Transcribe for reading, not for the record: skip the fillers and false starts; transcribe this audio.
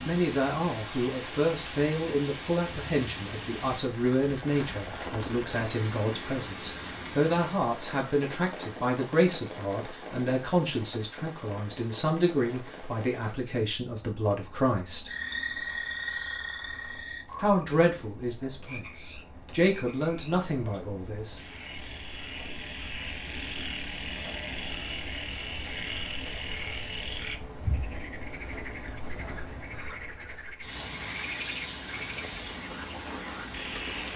Many there are who at first fail in the full apprehension of the utter ruin of nature as looked at in God's presence, though their hearts have been attracted by the grace of God, and their consciences tranquilized in some degree by the application of the blood of Christ. How dreadful is this place! Jacob learnt nothing by all this.